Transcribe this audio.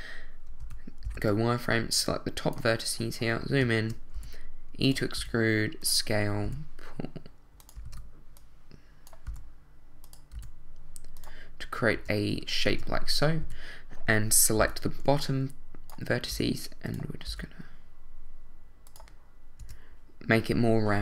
Go wireframe, select the top vertices here, zoom in, E to extrude, scale, pull. To create a shape like so, and select the bottom vertices, and we're just gonna make it more round.